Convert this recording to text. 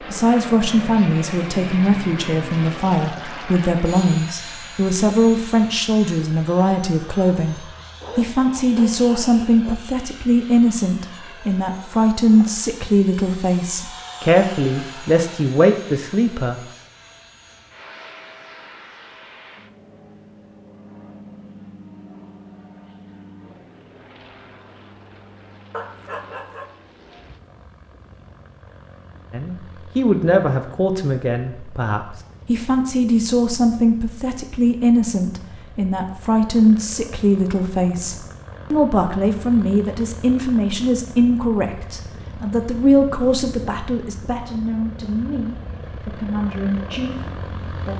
Besides Russian families who had taken refuge here from the fire with their belongings, there were several French soldiers in a variety of clothing. He fancied he saw something pathetically innocent in that frightened, sickly little face. Carefully, lest he wake the sleeper. He would never have caught him again, perhaps. He fancied he saw something pathetically innocent in that frightened, sickly little face. Colonel Barclay, from me that his information is incorrect, and that the real cause of the battle is better known to me, the Commander-in-Chief, than